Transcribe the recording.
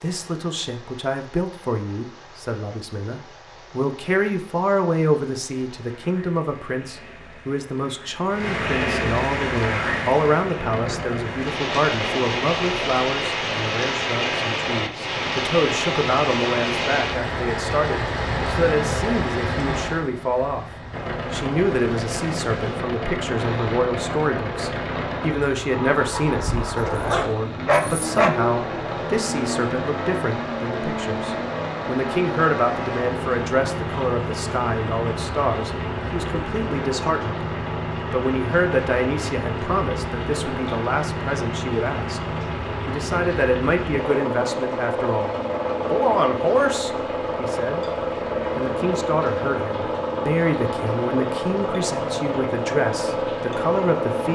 "This little ship which I have built for you," said Labismena, "will carry you far away over the sea to the kingdom of a prince who is the most charming prince in all the world." All around the palace there was a beautiful garden full of lovely flowers and rare shrubs and trees. The toad shook about on the lamb's back after they had started, so that it seemed as if he would surely fall off. She knew that it was a sea serpent from the pictures in her royal storybooks, even though she had never seen a sea serpent before. But somehow, this sea serpent looked different than the pictures. When the king heard about the demand for a dress the color of the sky and all its stars, he was completely disheartened. But when he heard that Dionysia had promised that this would be the last present she would ask, he decided that it might be a good investment after all. "Go on, horse," he said, and the king's daughter heard him. "Marry the king when the king presents you with a dress the color of the field